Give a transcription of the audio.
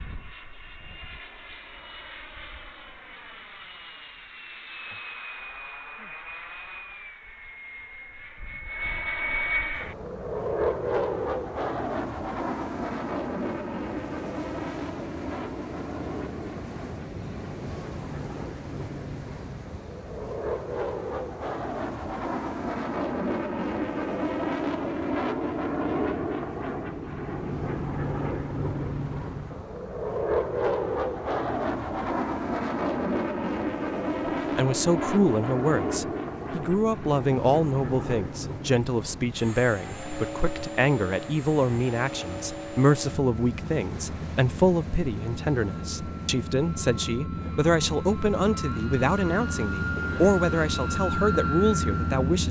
And was so cruel in her words. He grew up loving all noble things, gentle of speech and bearing, but quick to anger at evil or mean actions, merciful of weak things, and full of pity and tenderness. Chieftain, said she, whether I shall open unto thee without announcing thee, or whether I shall tell her that rules here that thou wishest